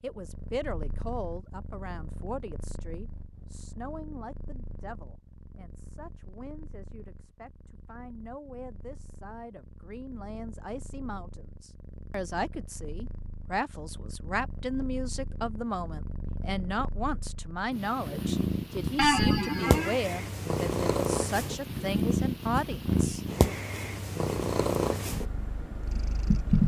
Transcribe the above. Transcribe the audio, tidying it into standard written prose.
It was bitterly cold up around 40th Street, snowing like the devil, and such winds as you'd expect to find nowhere this side of Greenland's icy mountains. As I could see, Raffles was wrapped in the music of the moment, and not once, to my knowledge, did he seem to be aware that there was such a thing as an audience.